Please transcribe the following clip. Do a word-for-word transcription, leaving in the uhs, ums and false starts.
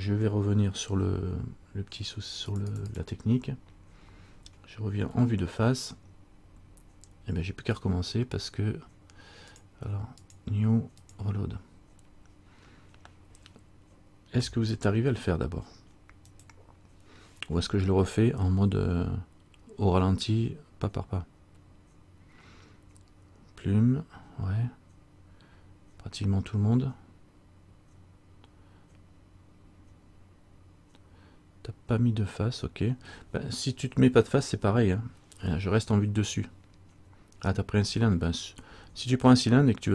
Je vais revenir sur le, le petit sur le, la technique. Je reviens en vue de face. Et bien j'ai plus qu'à recommencer parce que alors new reload. Est-ce que vous êtes arrivé à le faire d'abord? Ou est-ce que je le refais en mode euh, au ralenti, pas par pas? Plume, ouais. Pratiquement tout le monde. T'as pas mis de face, ok. Ben, si tu te mets pas de face, c'est pareil. Hein. Je reste en vue de dessus. Ah, t'as pris un cylindre. Ben, si tu prends un cylindre et que tu veux